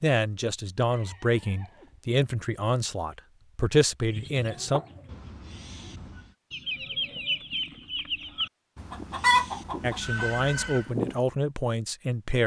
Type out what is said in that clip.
Then, just as dawn was breaking, the infantry onslaught participated in it some action. The lines opened at alternate points and paired.